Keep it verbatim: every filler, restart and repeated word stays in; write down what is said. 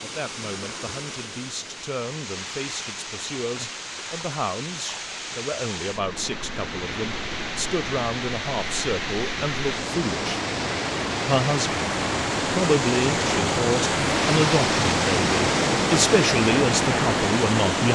At that moment the hunted beast turned and faced its pursuers, and the hounds, there were only about six couple of them, stood round in a half-circle and looked foolish. Her husband, probably, she thought, an adopted baby, especially as the couple were not young.